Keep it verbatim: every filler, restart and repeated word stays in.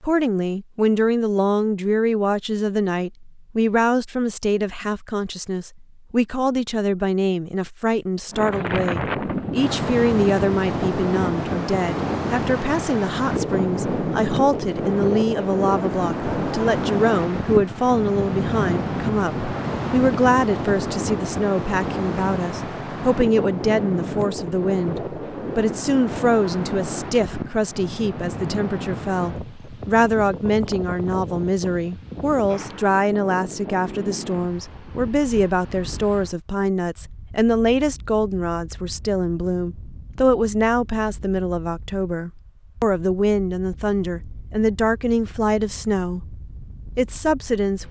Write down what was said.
Accordingly, when during the long, dreary watches of the night we roused from a state of half-consciousness, we called each other by name in a frightened, startled way, each fearing the other might be benumbed or dead. After passing the hot springs, I halted in the lee of a lava block to let Jerome, who had fallen a little behind, come up. We were glad at first to see the snow packing about us, hoping it would deaden the force of the wind, but it soon froze into a stiff, crusty heap as the temperature fell, rather augmenting our novel misery. Squirrels, dry and elastic after the storms, were busy about their stores of pine nuts, and the latest goldenrods were still in bloom, though it was now past the middle of October. The roar of the wind and the thunder, and the darkening flight of snow. Its subsidence